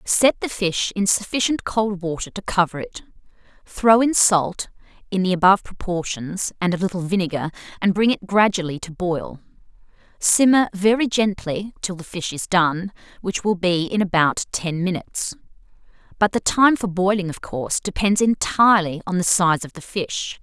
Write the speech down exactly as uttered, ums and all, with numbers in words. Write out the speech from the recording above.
Set the fish in sufficient cold water to cover it. Throw in salt, in the above proportions, and a little vinegar, and bring it gradually to boil. Simmer very gently till the fish is done, which will be in about ten minutes. But the time for boiling, of course, depends entirely on the size of the fish.